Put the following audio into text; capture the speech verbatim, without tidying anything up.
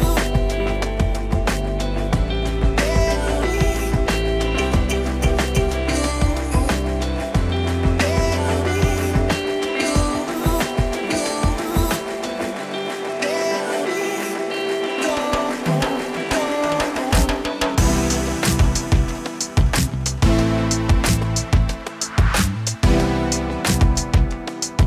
(no speech)